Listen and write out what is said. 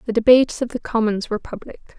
The debates of the Commons were public.